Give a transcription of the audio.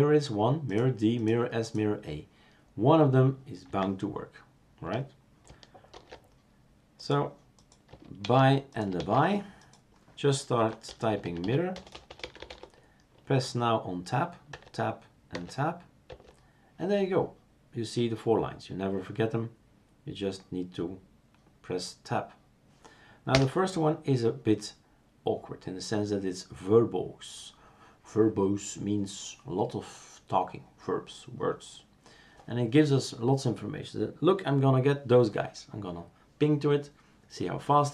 Mirror is 1, mirror D, mirror S, mirror A. One of them is bound to work, right? So by and the by, just start typing mirror, press now on tap, tap and tap, and there you go. You see the 4 lines. You never forget them. You just need to press tap. Now the first one is a bit awkward in the sense that it's verbose. Verbose means a lot of talking, verbs, words. And it gives us lots of information. Look, I'm gonna get those guys. I'm gonna ping to it, see how fast